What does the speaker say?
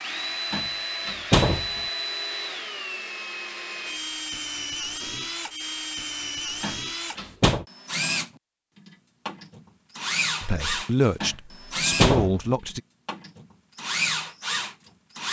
Lurched, sprawled, locked.